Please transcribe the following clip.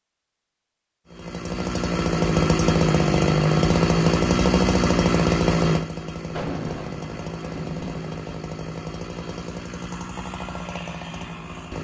(no speech)